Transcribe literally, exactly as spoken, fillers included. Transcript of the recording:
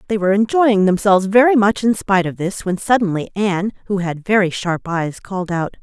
They were enjoying themselves very much in spite of this, when suddenly Anne, who had very sharp eyes, called out,